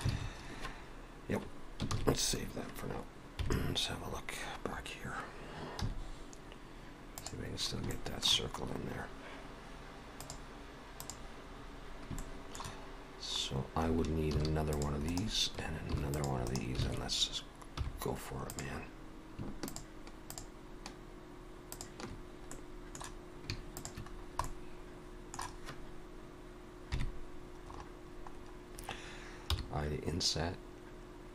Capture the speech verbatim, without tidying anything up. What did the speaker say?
Yep. Let's save that for now. Let's have a look back here. See if we can still get that circle in there. So I would need another one of these and another one of these, and let's just go for it, man. I to inset,